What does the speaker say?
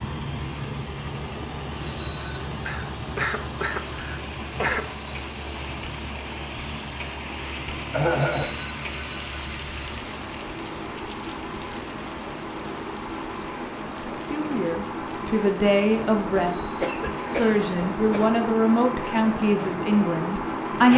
Peculiar to the day of rest excursion through one of the remote counties of England, I